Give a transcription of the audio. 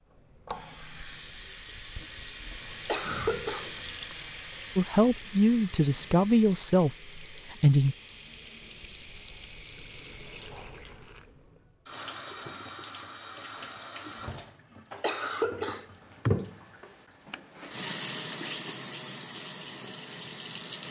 will help you to discover yourself and